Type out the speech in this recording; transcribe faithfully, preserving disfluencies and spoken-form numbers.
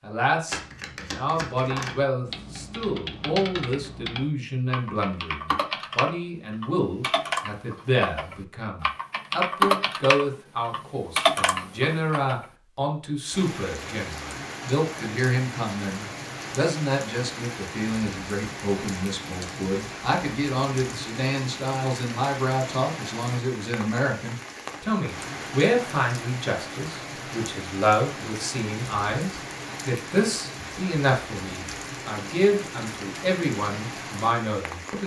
Alas, our body dwelleth still all this delusion and blundering. Body and will hath it there become. Upward goeth our course from genera onto super genera. Milt could hear him comment, doesn't that just get the feeling of the great Pope and Miss Boltwood? I could get onto the sedan styles and highbrow talk as long as it was in American. Tell me, where find we justice, which is love with seeing eyes? Let this be enough for me. I give unto everyone mine own.